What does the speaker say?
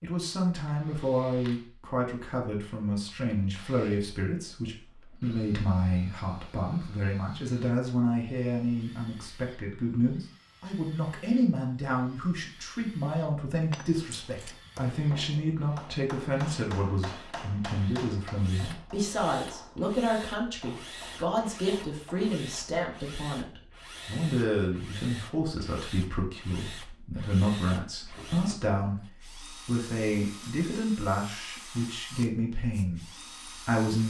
It was some time before I quite recovered from a strange flurry of spirits, which made my heart bump very much as it does when I hear any unexpected good news. I would knock any man down who should treat my aunt with any disrespect. I think she need not take offense at what was intended as a friendly act. Besides, look at our country. God's gift of freedom stamped upon it. I wonder if any horses are to be procured that are not rats. Passed down with a diffident blush which gave me pain. I was in